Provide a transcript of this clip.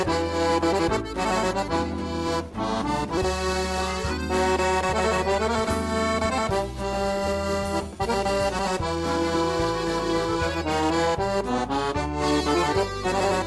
(no speech)